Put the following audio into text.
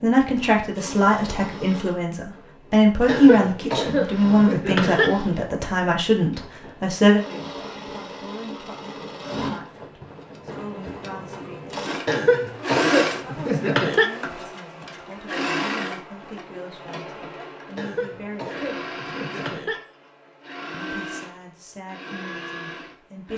Then I contracted a slight attack of influenza, and in poking around the kitchen, doing one of the things I oughtn't at the time I shouldn't, I surveyed the boiling pot liquid with a 5-foot, scalding it rather severely. Cultivating a complete girlish vanity, and he would be very sad, sad communism, and